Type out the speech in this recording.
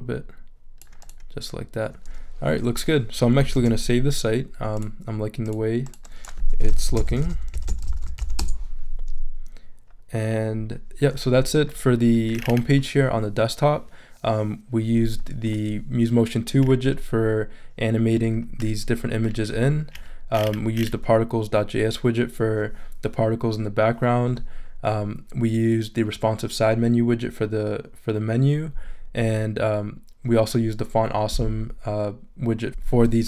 a bit, just like that. All right, looks good. So I'm actually going to save the site. I'm liking the way it's looking. And yeah, so that's it for the homepage here on the desktop. We used the Muse Motion 2 widget for animating these different images in. We used the particles.js widget for the particles in the background. We used the responsive side menu widget for the menu, and we also used the Font Awesome widget for these